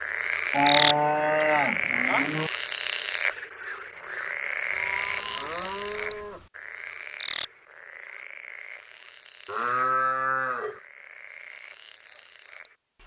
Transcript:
Hah?